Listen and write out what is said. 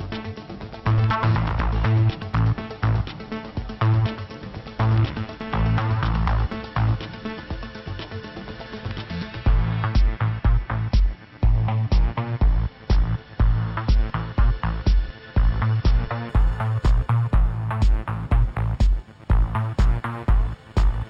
(no speech)